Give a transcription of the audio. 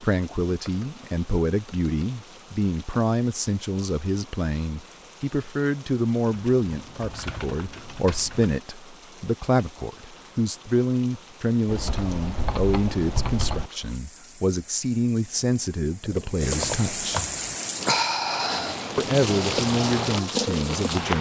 Tranquillity and poetic beauty being prime essentials of his playing, he preferred to the more brilliant harpsichord or spinet the clavichord, whose thrilling, tremulous tone, owing to its construction, was exceedingly sensitive to the player's touch. Forever the familiar dance tunes of the German